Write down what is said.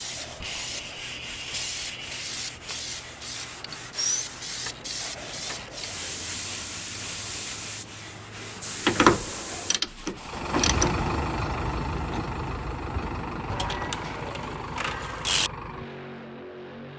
(no speech)